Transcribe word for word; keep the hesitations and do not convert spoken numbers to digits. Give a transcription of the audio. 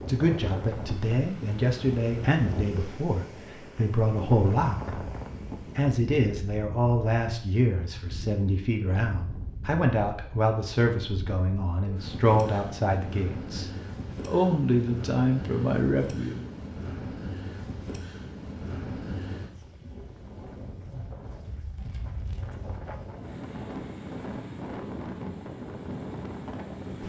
It's a good job, but today and yesterday and the day before, they brought a whole lot. As it is, they are all last year's for seventy feet round. I went out while the service was going on and strolled outside the gates. Only the time for my requiem.